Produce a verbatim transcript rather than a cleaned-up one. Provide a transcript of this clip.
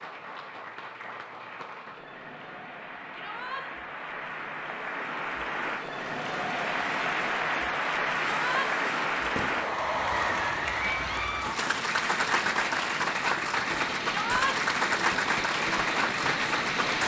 (no speech)